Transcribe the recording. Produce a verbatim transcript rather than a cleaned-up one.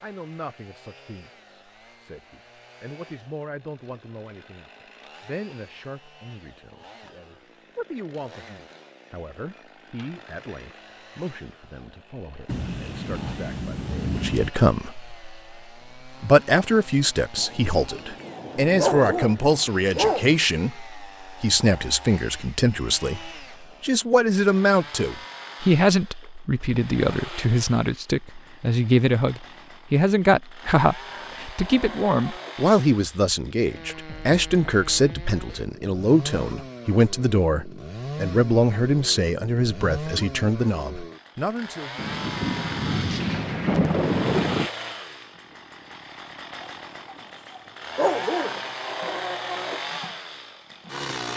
"I know nothing of such things," said he, "and what is more, I don't want to know anything else." Then in a sharp, angry tone, he added, "What do you want of me?" However, he at length motioned for them to follow him, and started back by the way in which he had come. But after a few steps he halted. "And as for our compulsory education," he snapped his fingers contemptuously, "just what does it amount to?" "He hasn't," repeated the other to his knotted stick, as he gave it a hug. "He hasn't got, haha, to keep it warm." While he was thus engaged, Ashton-Kirk said to Pendleton in a low tone. He went to the door, and Reblong heard him say under his breath as he turned the knob, "Not until..."